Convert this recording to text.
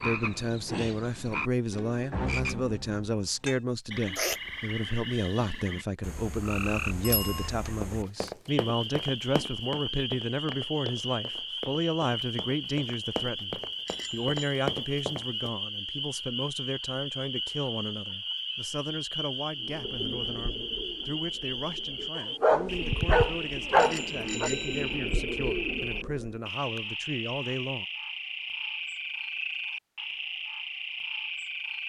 There have been times today when I felt brave as a lion, and lots of other times I was scared most to death. It would have helped me a lot then if I could have opened my mouth and yelled at the top of my voice. Meanwhile, Dick had dressed with more rapidity than ever before in his life, fully alive to the great dangers that threatened. The ordinary occupations were gone, and people spent most of their time trying to kill one another. The Southerners cut a wide gap in the Northern Army, through which they rushed in triumph, holding the corner road against every attack and making their rear secure, and imprisoned in a hollow of the tree all day long.